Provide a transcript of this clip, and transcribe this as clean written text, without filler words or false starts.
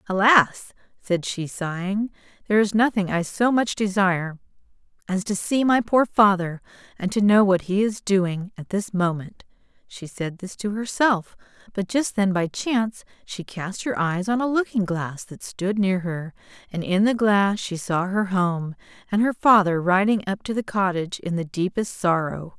"Alas," said she, sighing, "there is nothing I so much desire as to see my poor father, and to know what he is doing at this moment." She said this to herself, but just then by chance she cast her eyes on a looking-glass that stood near her, and in the glass she saw her home, and her father riding up to the cottage in the deepest sorrow.